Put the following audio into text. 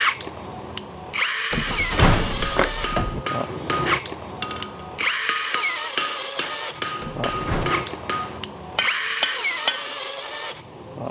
(no speech)